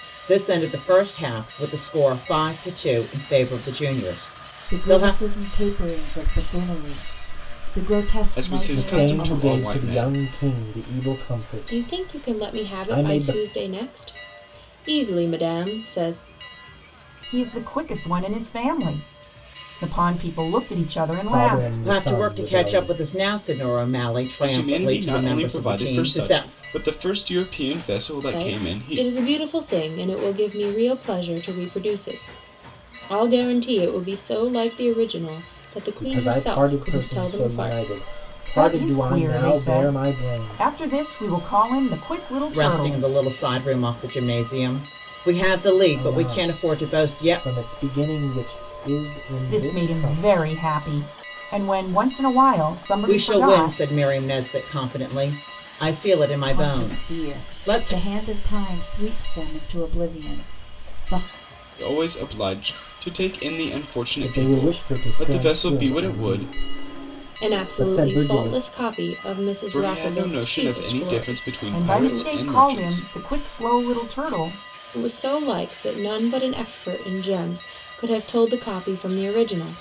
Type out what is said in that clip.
This ended the first half with a score of 5-2 in favour of the juniors. The grimaces and caperings of buffoonery. The grotesque as was his custom to all white men. Young king the evil comfort. Do you think you can let me have it by Tuesday next? Easily, madame, says. He is the quickest one in his family. The pond people looked at each other and laughed. He'll have to work to catch up with us now, said Nora O'Malley, triumphantly to the members of the team. For such, but the first European vessel that came in, It is a beautiful thing, and it will give me real pleasure to reproduce it. I'll guarantee it will be so like the original that the Queen herself couldn't tell them apart. Parted do I now bear my blame. After this, we will call him the Quick Little Turtle. Resting in the little side room off the gymnasium. We have the lead, but we can't afford to boast yet. From its beginning, which is in this made him very happy. And when, once in a while, somebody forgot... We shall win, said Miriam Nesbit confidently. I feel it in my bones. The hand of time sweeps them into oblivion. Always obliged to take in the unfortunate people, let the vessel be what it would. An absolutely faultless copy of Mrs. For he had no notion of any difference between pirates and merchants. Called him the quick, slow little turtle. It was so like that none but an expert in gems could have told the copy from the original.